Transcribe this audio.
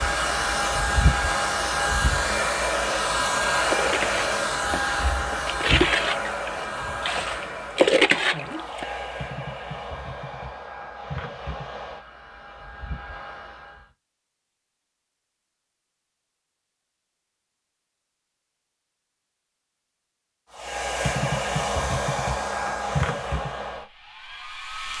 (no speech)